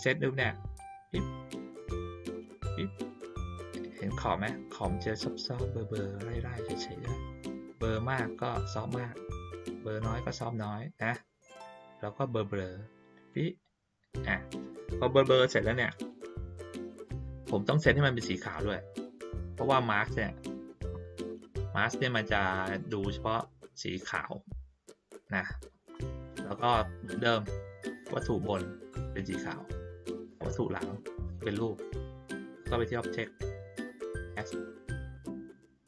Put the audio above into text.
เซตปุ๊บเนี่ยปิ๊บเห็นขอบไหมขอบเจอซอฟเบอร์ไล่เฉยๆเบอร์มากก็ซอฟมากเบอร์น้อยก็ซอฟน้อยนะแล้วก็เบอร์ปิ๊บพอเบอร์เสร็จแล้วเนี่ยผมต้องเซตให้มันเป็นสีขาวด้วยเพราะว่ามาสก์เนี่ยมันจะดูเฉพาะสีขาวนะแล้วก็เหมือนเดิมวัตถุบนเป็นสีขาววัตถุหลังเป็นรูปก็ไปที่ Object